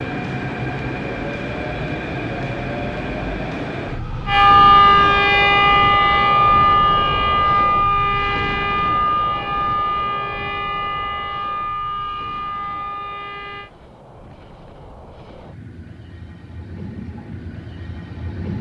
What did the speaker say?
(no speech)